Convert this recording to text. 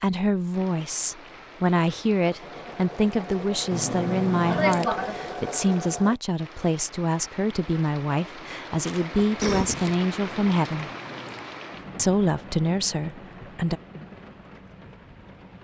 And her voice, when I hear it and think of the wishes that are in my heart, it seems as much out of place to ask her to be my wife as it would be to ask an angel from heaven. I so love to nurse her, and